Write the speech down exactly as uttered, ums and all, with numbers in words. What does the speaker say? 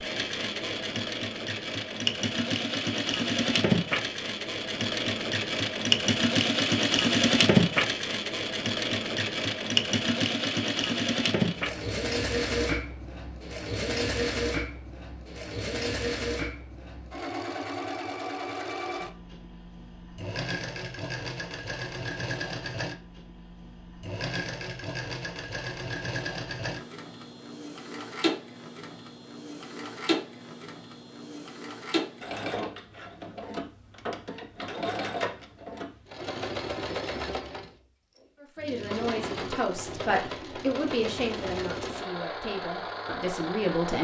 Afraid of the noise of the toast, but it would be a shame for them not to see you at table. Disagreeable to